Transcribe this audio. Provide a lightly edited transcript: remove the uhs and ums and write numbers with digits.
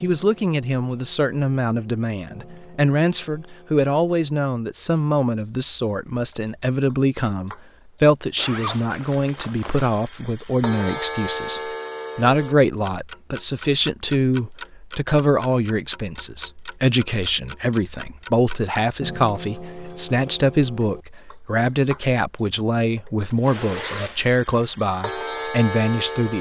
He was looking at him with a certain amount of demand, and Ransford, who had always known that some moment of this sort must inevitably come, felt that she was not going to be put off with ordinary excuses. Not a great lot, but sufficient to cover all your expenses. Education, everything. Bolted half his coffee, snatched up his book, grabbed at a cap which lay, with more books, on a chair close by, and vanished through the